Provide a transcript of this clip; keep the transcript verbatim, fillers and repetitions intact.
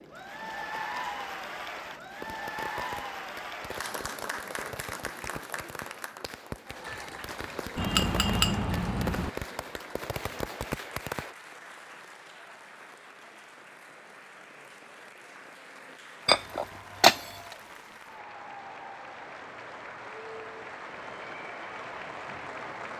(no speech)